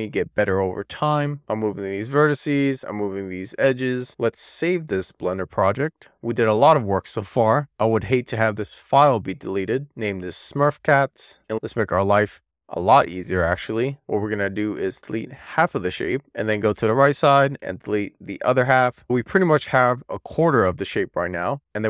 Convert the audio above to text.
get better over time. I'm moving these vertices, I'm moving these edges. Let's save this Blender project. We did a lot of work so far. I would hate to have this file be deleted. Name this SmurfCat, and let's make our life a lot easier actually. What we're gonna do is delete half of the shape and then go to the right side and delete the other half. We pretty much have a quarter of the shape right now, and then